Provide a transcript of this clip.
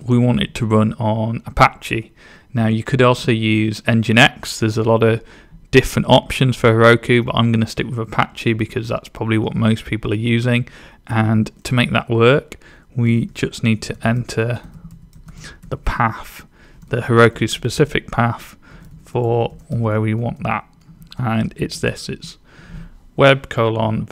we want it to run on Apache. Now you could also use Nginx. There's a lot of different options for Heroku, but I'm going to stick with Apache because that's probably what most people are using. And to make that work, we just need to enter the path, the Heroku specific path for where we want that. And it's this, it's web://